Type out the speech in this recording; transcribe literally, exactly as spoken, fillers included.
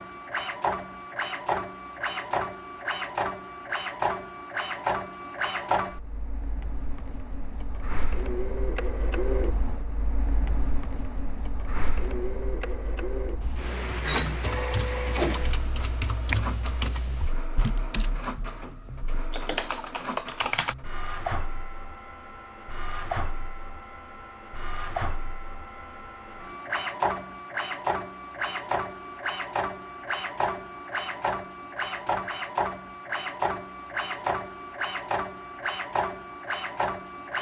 (no speech)